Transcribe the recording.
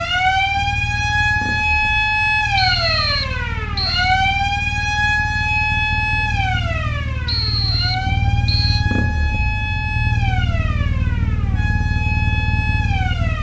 (no speech)